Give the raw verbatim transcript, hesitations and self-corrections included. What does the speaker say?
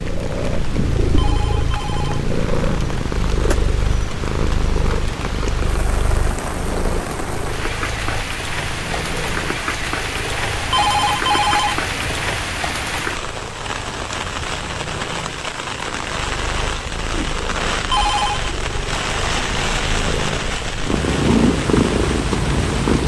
(no speech)